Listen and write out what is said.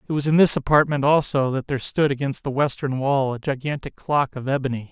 It was in this apartment also that there stood against the western wall a gigantic clock of ebony.